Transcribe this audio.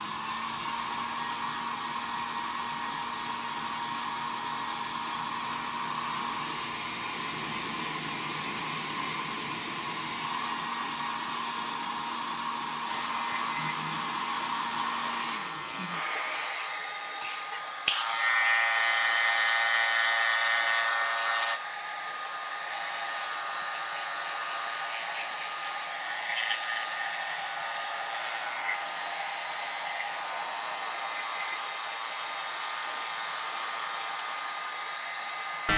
(no speech)